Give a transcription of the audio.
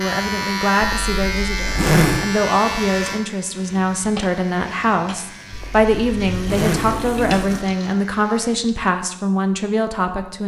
were evidently glad to see their visitor, and though all Pierre's interest was now centered in that house, by the evening they had talked over everything, and the conversation passed from one trivial topic to